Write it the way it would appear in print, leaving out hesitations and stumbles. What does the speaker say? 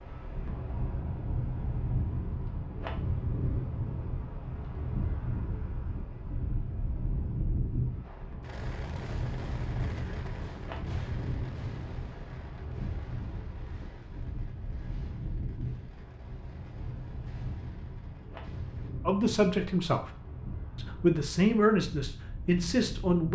Of the subject himself, with the same earnestness, insist on